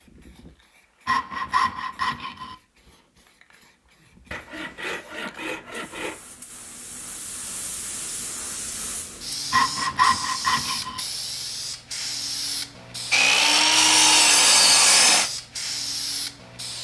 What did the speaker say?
(no speech)